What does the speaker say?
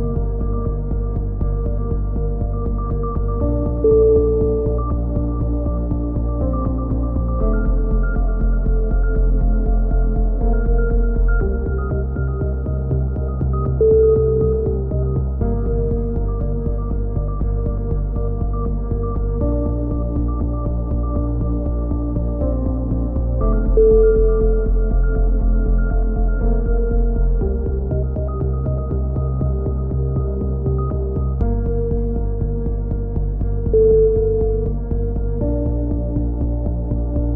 (no speech)